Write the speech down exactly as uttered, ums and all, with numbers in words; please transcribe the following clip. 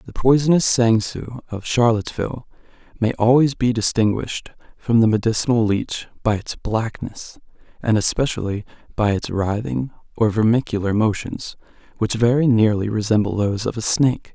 The poisonous sangsu of Charlottesville may always be distinguished from the medicinal leech by its blackness, and especially by its writhing or vermicular motions, which very nearly resemble those of a snake.